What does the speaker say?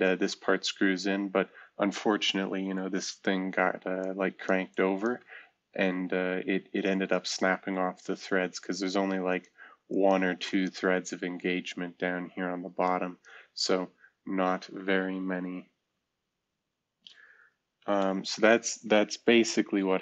this part screws in, but unfortunately, you know, this thing got like cranked over, and it ended up snapping off the threads because there's only like 1 or 2 threads of engagement down here on the bottom, so not very many. So that's basically what